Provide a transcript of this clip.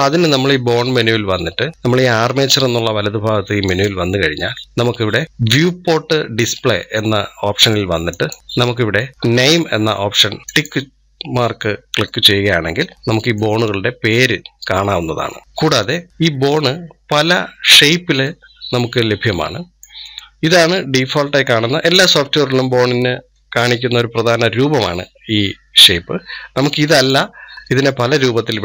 അതിന് നമ്മൾ ഈ ബോൺ മെനുവിൽ വന്നിട്ട് നമ്മൾ ഈ ആർമേച്ചർ എന്നുള്ള വലതുഭാഗത്ത് ഈ മെനുവിൽ വന്നു കഴിഞ്ഞാൽ നമുക്കിവിടെ വ്യൂ പോർട്ട് ഡിസ്പ്ലേ എന്ന ഓപ്ഷനിൽ വന്നിട്ട് നമുക്കിവിടെ നെയിം എന്ന ഓപ്ഷൻ ടിക്ക് മാർക്ക് ക്ലിക്ക് ചെയ്യുകയാണെങ്കിൽ നമുക്ക് ഈ ബോണുകളുടെ പേര് കാണാവുന്നതാണ്. കൂടാതെ ഈ ബോണ് പല ഷേപ്പില് നമുക്ക് ലഭ്യമാണ്. ഇതാണ് ഡീഫോൾട്ടായി കാണുന്ന എല്ലാ സോഫ്റ്റ്വെയറിലും ബോണിന് കാണിക്കുന്ന ഒരു പ്രധാന രൂപമാണ് ഈ ഷേപ്പ്. നമുക്ക് ഇതല്ല, ഇതിനെ പല രൂപത്തിൽ